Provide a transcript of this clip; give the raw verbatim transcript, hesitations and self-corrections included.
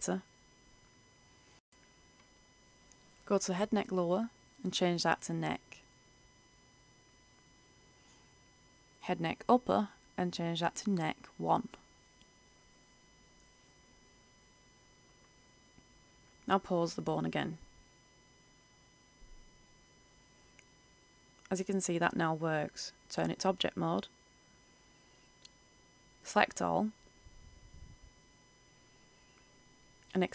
selector. Go to head, neck, lower and change that to neck. Head, neck, upper and change that to neck one. Now pause the bone again. As you can see, that now works. Turn it to object mode. Select all.